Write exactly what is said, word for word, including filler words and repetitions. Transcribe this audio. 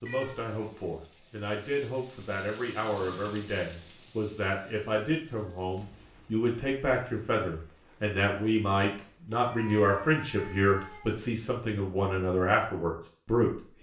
the most I hope for, and I did hope for that every hour of every day, was that if I did come home, you would take back your feather, and that we might not renew our friendship here, but see something of one another afterwards. Brute!